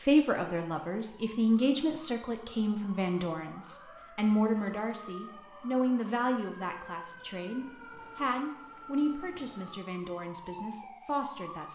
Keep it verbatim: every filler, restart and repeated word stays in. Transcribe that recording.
favor of their lovers if the engagement circlet came from Van Doren's, and Mortimer Darcy, knowing the value of that class of trade, had, when he purchased Mister Van Doren's business, fostered that